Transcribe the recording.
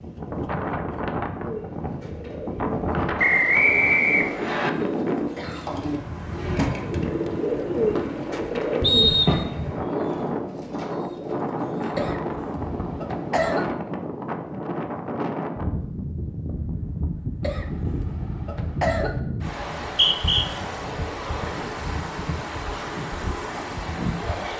(no speech)